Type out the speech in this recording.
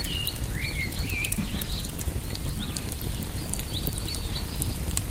(no speech)